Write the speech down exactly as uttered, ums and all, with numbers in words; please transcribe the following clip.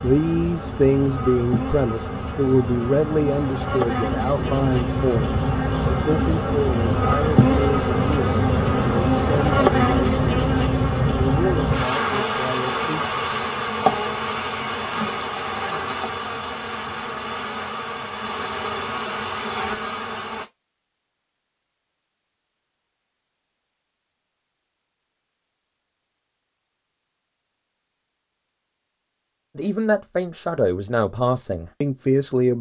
These things being premised, it will be readily understood that outlying points are pushing forward higher scales of feeling than descend to the lower planes. They really cause this dialectic. Even that faint shadow was now passing, fiercely